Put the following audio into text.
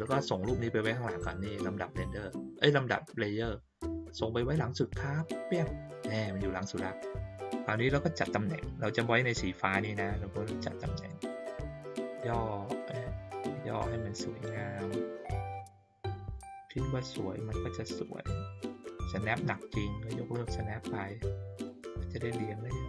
แล้วก็ส่งรูปนี้ไปไว้ข้างหลังก่อนนี่ลำดับเรนเดอร์ลำดับเลเยอร์ส่งไปไว้หลังสุดครับเปี้ยงมันอยู่หลังสุดละคราวนี้เราก็จัดตำแหน่งเราจะไว้ในสีฟ้านี่นะเราก็จัดตำแหน่งย่อให้มันสวยงามคิดว่าสวยมันก็จะสวย snap หนักจริงก็ยกเลิก snap ไปจะได้เรียงได้